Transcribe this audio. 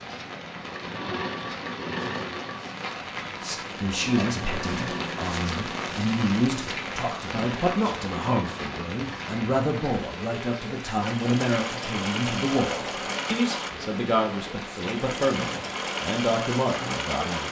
And she is petted, ironed, amused, talked about, but not in a harmful way, and rather bored right up to the time when America came into the war. "Please," said the guard respectfully but firmly, and Dr. Martin got in.